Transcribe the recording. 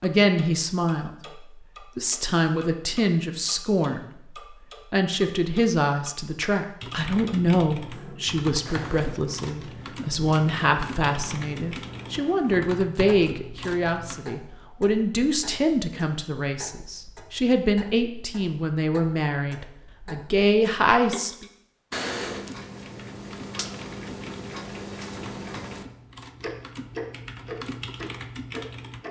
Again he smiled, this time with a tinge of scorn, and shifted his eyes to the track. I don't know, she whispered breathlessly, as one half fascinated. She wondered with a vague curiosity what induced him to come to the races. She had been 18 when they were married, a gay high-speed.